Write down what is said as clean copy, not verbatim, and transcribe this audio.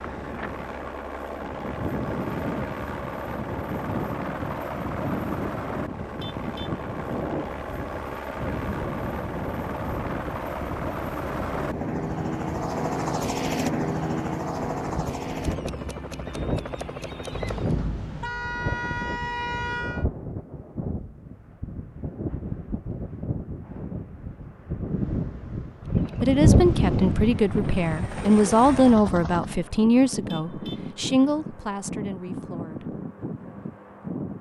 But it has been kept in pretty good repair and was all done over about 15 years ago, shingled, plastered, and refloored.